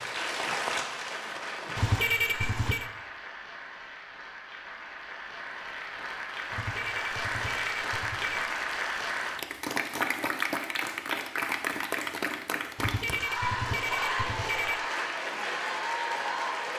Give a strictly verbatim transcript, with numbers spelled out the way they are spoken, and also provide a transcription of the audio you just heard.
(no speech)